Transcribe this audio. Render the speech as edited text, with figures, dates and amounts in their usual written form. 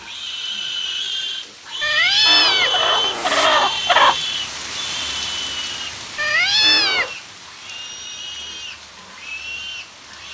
(no speech)